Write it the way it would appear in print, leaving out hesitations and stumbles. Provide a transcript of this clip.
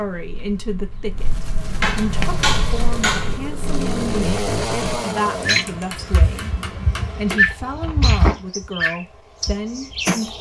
hurry into the thicket and took the form of a handsome young man. That was the best way. And he fell in love with a girl then and